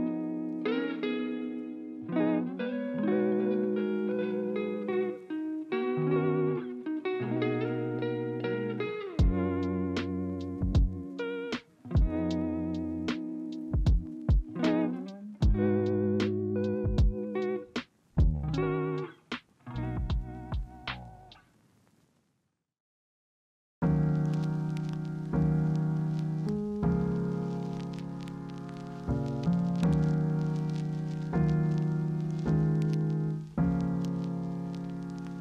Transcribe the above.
(no speech)